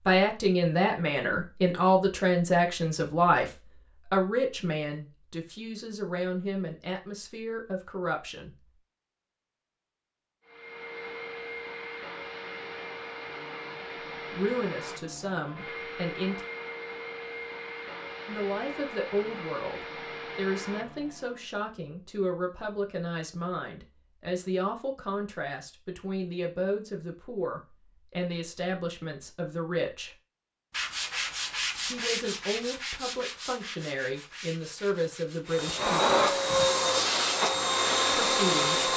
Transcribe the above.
By acting in that manner in all the transactions of life, a rich man diffuses around him an atmosphere of corruption. Ruinous to some, and in the life of the Old World, there is nothing so shocking to a republicanized mind as the awful contrast between the abodes of the poor and the establishments of the rich. He was an old public functionary in the service of the British people. Proceedings